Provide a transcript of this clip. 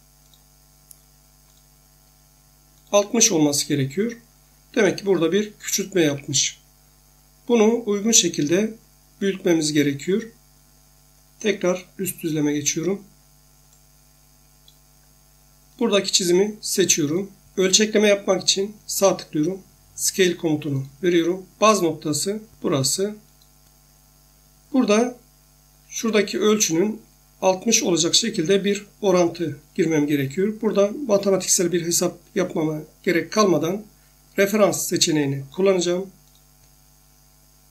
60 olması gerekiyor. Demek ki burada bir küçültme yapmış. Bunu uygun şekilde büyütmemiz gerekiyor. Tekrar üst düzleme geçiyorum. Buradaki çizimi seçiyorum. Ölçekleme yapmak için sağ tıklıyorum. Scale komutunu veriyorum. Baz noktası burası. Burada şuradaki ölçünün 60 olacak şekilde bir orantı girmem gerekiyor. Burada matematiksel bir hesap yapmama gerek kalmadan referans seçeneğini kullanacağım.